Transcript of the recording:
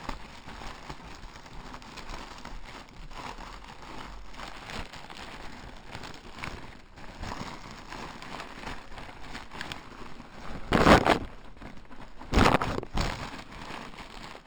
(no speech)